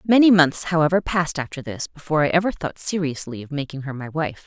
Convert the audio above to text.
Many months, however, passed after this before I ever thought seriously of making her my wife.